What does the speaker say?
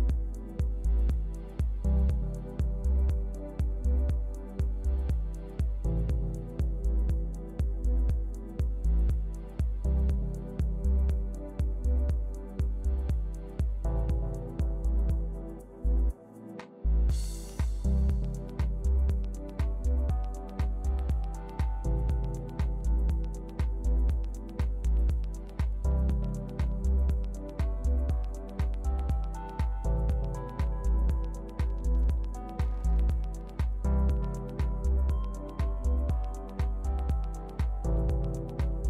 (no speech)